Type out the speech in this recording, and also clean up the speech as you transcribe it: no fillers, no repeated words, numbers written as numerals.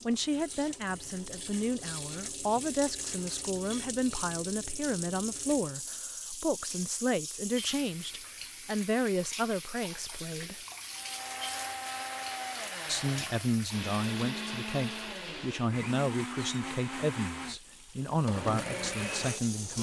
When she had been absent at the noon hour, all the desks in the schoolroom had been piled in a pyramid on the floor, books and slates interchanged, and various other pranks played. So Evans and I went to the Cape, which I had now rechristened Cape Evans, in honour of our excellent second in command.